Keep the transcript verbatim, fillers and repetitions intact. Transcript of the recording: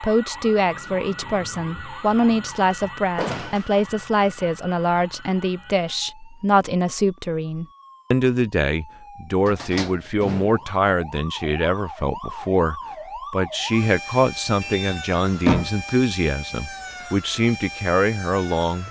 Poach two eggs for each person, one on each slice of bread, and place the slices on a large and deep dish, not in a soup tureen. At the end of the day, Dorothy would feel more tired than she had ever felt before, but she had caught something of John Dean's enthusiasm, which seemed to carry her along